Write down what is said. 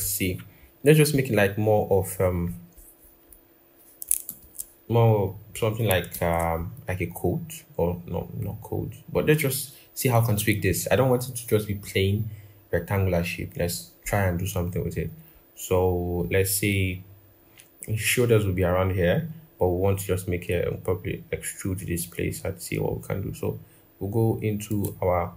see. Let's just make it like more of something like a code, or no, not code, but let's just see how I can tweak this. I don't want it to just be plain rectangular shape. Let's try and do something with it. So let's say shoulders will be around here, but we want to just make it probably extrude this place and see what we can do. So we'll go into our